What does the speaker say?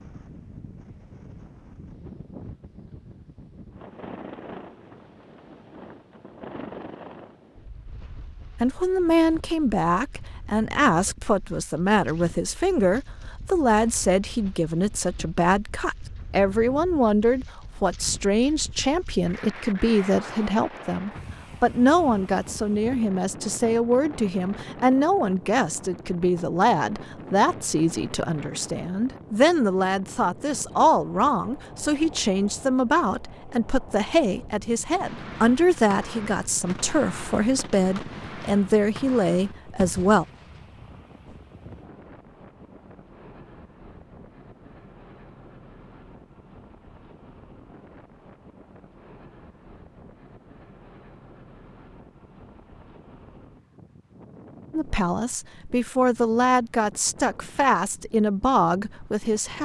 And when the man came back and asked what was the matter with his finger, the lad said he'd given it such a bad cut. Everyone wondered what strange champion it could be that had helped them. But no one got so near him as to say a word to him, and no one guessed it could be the lad. That's easy to understand. Then the lad thought this all wrong, so he changed them about and put the hay at his head. Under that he got some turf for his bed, and there he lay as well. The palace before the lad got stuck fast in a bog with his